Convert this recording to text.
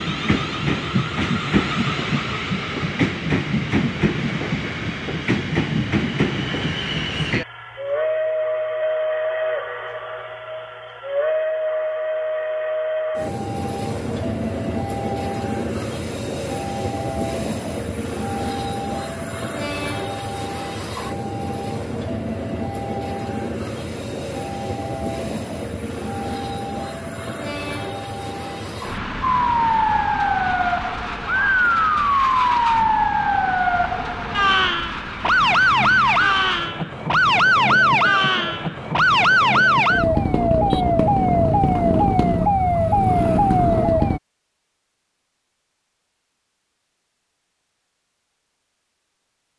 (no speech)